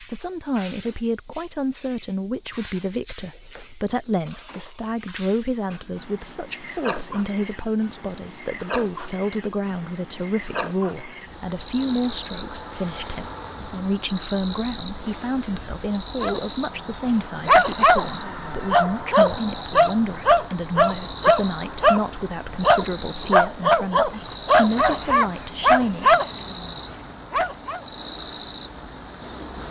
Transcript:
For some time it appeared quite uncertain which would be the victor, but at length the stag drove his antlers with such force into his opponent's body that the bull fell to the ground with a terrific roar, and a few more strokes finished him. On reaching firm ground he found himself in a hall of much the same size as the upper one, but with much more in it to wonder at and admire, as the knight, not without considerable fear and trembling, he noticed a light shining